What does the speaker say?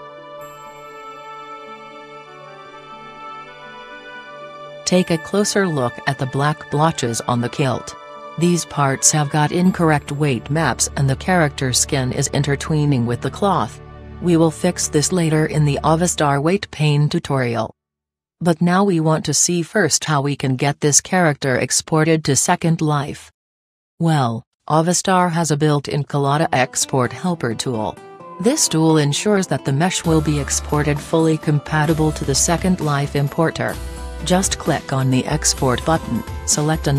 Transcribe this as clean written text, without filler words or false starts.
Take a closer look at the black blotches on the kilt. These parts have got incorrect weight maps and the character skin is intertwining with the cloth. We will fix this later in the Avastar weight pain tutorial. But now we want to see first how we can get this character exported to Second Life. Well, Avastar has a built-in Collada export helper tool. This tool ensures that the mesh will be exported fully compatible to the Second Life importer. Just click on the export button, select a